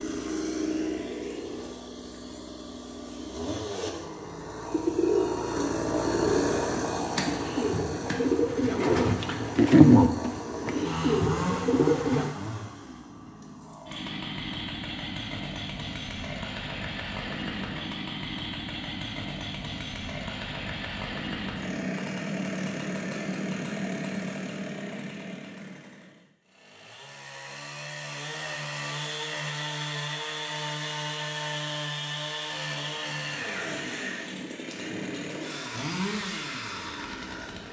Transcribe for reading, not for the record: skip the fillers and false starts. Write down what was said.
(no speech)